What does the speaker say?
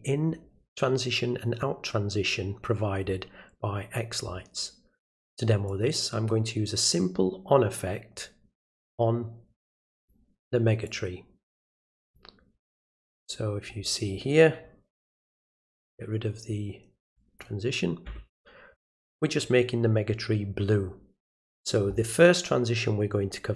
in transition and out transition provided by X-Lights. To demo this, I'm going to use a simple on effect on the mega tree. So if you see here, get rid of the transition, we're just making the mega tree blue. So the first transition we're going to cover